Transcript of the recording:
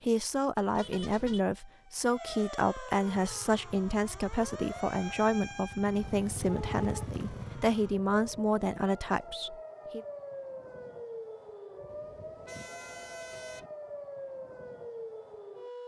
He is so alive in every nerve, so keyed up, and has such intense capacity for enjoyment of many things simultaneously, that he demands more than other types.